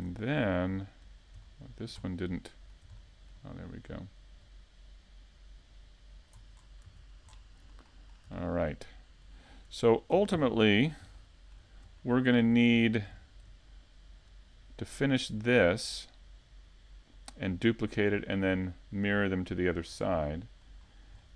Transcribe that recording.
And then this one didn't. Oh, there we go. All right. So ultimately, we're going to need to finish this and duplicate it and then mirror them to the other side.